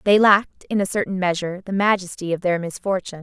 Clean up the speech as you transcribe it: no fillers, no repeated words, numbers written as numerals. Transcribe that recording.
They lacked, in a certain measure, the majesty of their misfortune.